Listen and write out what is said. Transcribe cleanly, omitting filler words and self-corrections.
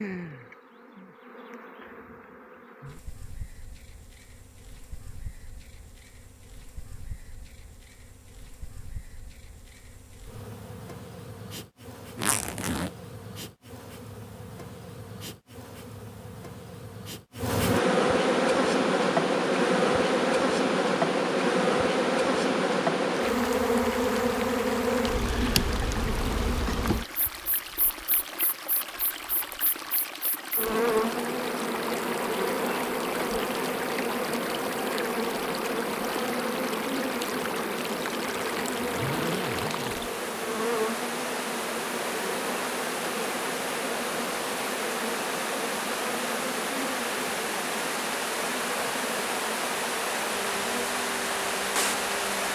(no speech)